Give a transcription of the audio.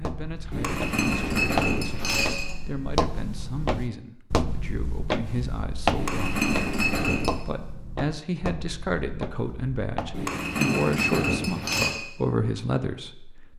had been a time there might have been some reason for Drew opening his eyes so long. But as he had discarded the coat and badge and wore a short smock over his leathers,